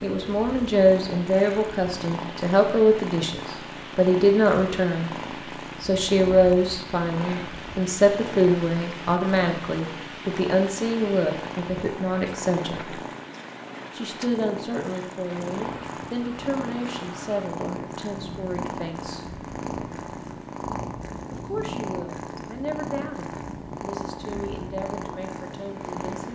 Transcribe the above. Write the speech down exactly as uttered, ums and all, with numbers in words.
It was Mormon Joe's invariable custom to help her with the dishes, but he did not return. So she arose, finally, and set the food away, automatically, with the unseeing look of a hypnotic subject. She stood uncertainly for a moment, then determination settled on her tense, worried face. "Of course you will. I never doubted." Missus Toomey endeavored to make her tone convincing.